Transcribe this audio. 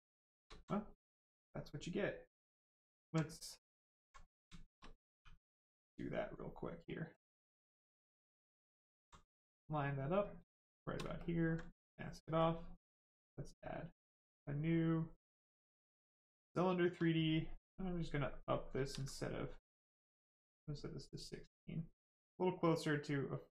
Well, that's what you get. Let's do that real quick here. Line that up right about here, mask it off. Let's add a new cylinder 3D. I'm just going to up this instead of, let's set this to 16. A little closer to